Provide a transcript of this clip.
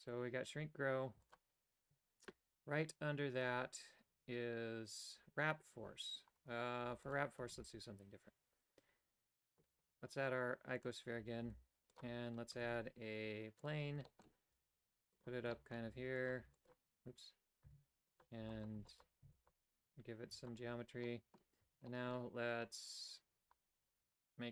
So we got shrink grow. Right under that is wrap force. For wrap force, let's do something different. Let's add our icosphere again, and let's add a plane. Put it up kind of here. Oops. And give it some geometry. And now let's